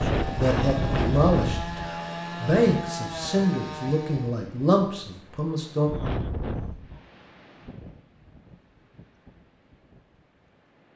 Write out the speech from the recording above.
that had demolished banks of cinders looking like lumps of pumice stone.